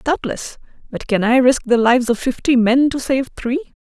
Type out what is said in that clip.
Doubtless. But can I risk the lives of 50 men to save 3?